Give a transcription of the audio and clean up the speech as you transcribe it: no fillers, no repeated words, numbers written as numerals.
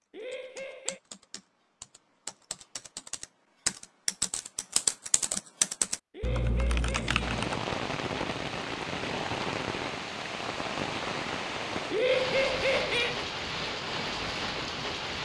(no speech)